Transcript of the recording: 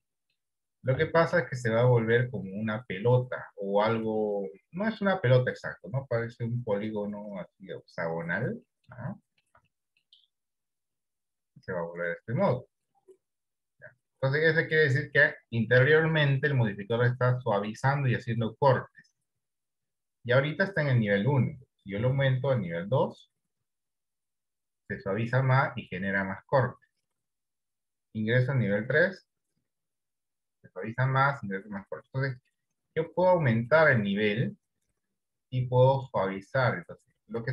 Lo que pasa es que se va a volver como una pelota o algo, no es una pelota exacto, ¿no? Parece un polígono así hexagonal, ¿no? Se va a volver de este modo. Entonces eso quiere decir que interiormente el modificador está suavizando y haciendo cortes. Y ahorita está en el nivel 1. Si yo lo aumento al nivel 2, se suaviza más y genera más cortes. Ingreso al nivel 3, se suaviza más, ingreso más cortes. Entonces yo puedo aumentar el nivel y puedo suavizar. Entonces lo que